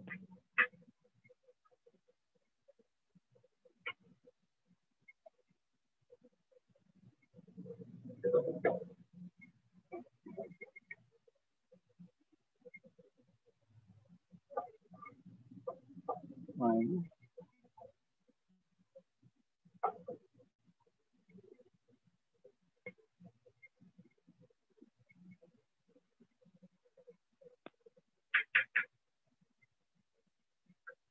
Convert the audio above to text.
Fine.